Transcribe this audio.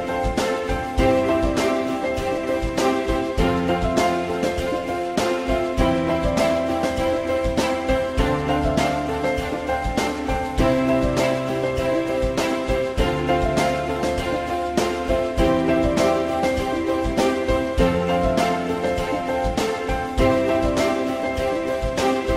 (no speech)